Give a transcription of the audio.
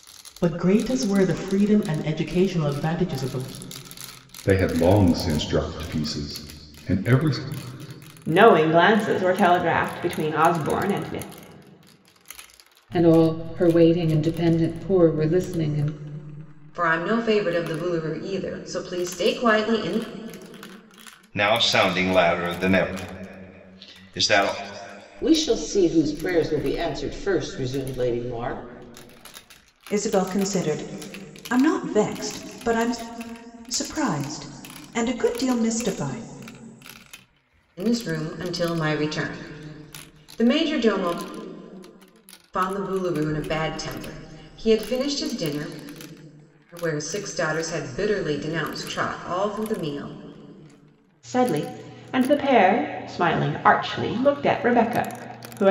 But great as were the freedom and educational advantages of those, they had long since dropped to pieces, and every knowing glances were telegraphed between Osborne and Miss. And all her waiting and dependent poor were listening and... For I'm no favorite of the Boulevard either, so please stay quietly in... Now sounding louder than ever. Is that all? We shall see whose prayers will be answered first, resumed Lady Mar. Isabel considered. I'm not vexed, but I'm surprised, and a good deal mystified. In this room until my return. The major domo found the Boulevard in a bad temper. He had finished his dinner, where his 6 daughters had bitterly denounced Trot all through the meal. Sedley and the pair, smiling archly, looked at Rebecca,